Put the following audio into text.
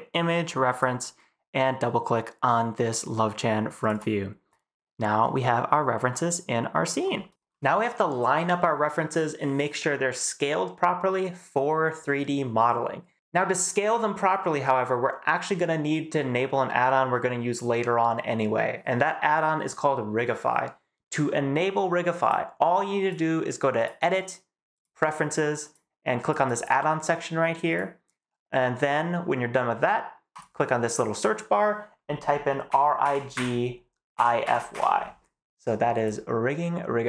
image reference and double click on this LoveChan front view. Now we have our references in our scene. Now we have to line up our references and make sure they're scaled properly for 3D modeling. Now to scale them properly, however, we're actually going to need to enable an add-on we're going to use later on anyway, and that add-on is called Rigify. To enable Rigify, all you need to do is go to Edit, Preferences, and click on this add-on section right here. And then when you're done with that, click on this little search bar and type in RIGIFY. So that is Rigging Rigify.